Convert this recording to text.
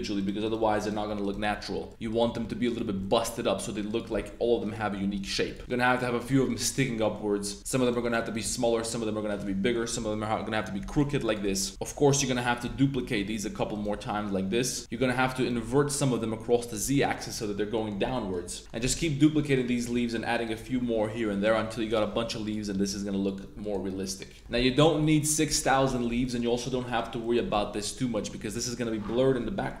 because otherwise they're not going to look natural. You want them to be a little bit busted up so they look like all of them have a unique shape. You're going to have a few of them sticking upwards. Some of them are going to have to be smaller, some of them are going to have to be bigger, some of them are going to have to be crooked like this. Of course, you're going to have to duplicate these a couple more times like this. You're going to have to invert some of them across the z-axis so that they're going downwards. And just keep duplicating these leaves and adding a few more here and there until you got a bunch of leaves and this is going to look more realistic. Now, you don't need 6,000 leaves, and you also don't have to worry about this too much because this is going to be blurred in the background